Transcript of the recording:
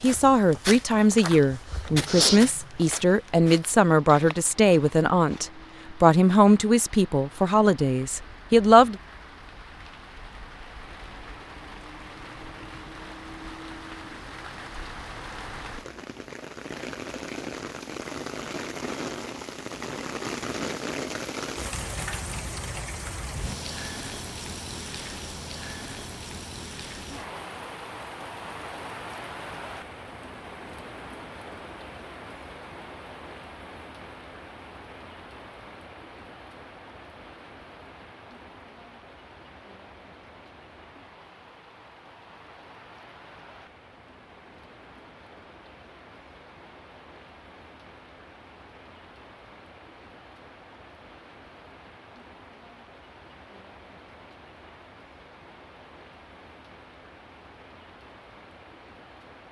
He saw her 3 times a year, when Christmas, Easter, and Midsummer brought her to stay with an aunt, brought him home to his people for holidays. He had loved